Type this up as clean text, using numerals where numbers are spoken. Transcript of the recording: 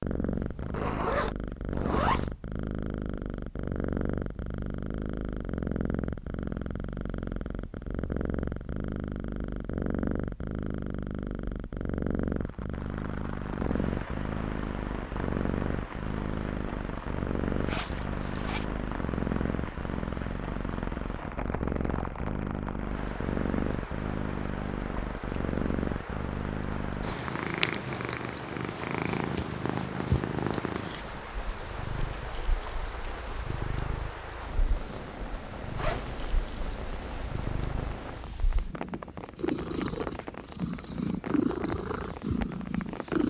(no speech)